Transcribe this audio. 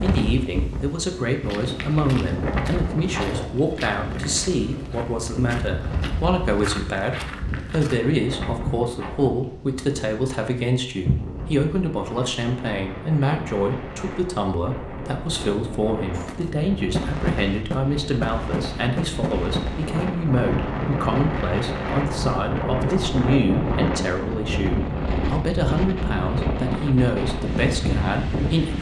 In the evening, there was a great noise among them, and the commissioners walked out to see what was the matter. Monaco isn't bad, though there is, of course, the pull which the tables have against you. He opened a bottle of champagne, and Mountjoy took the tumbler that was filled for him. The dangers apprehended by Mr. Malthus and his followers became remote and commonplace on the side of this new and terrible issue. I'll bet £100 that he knows the best guard in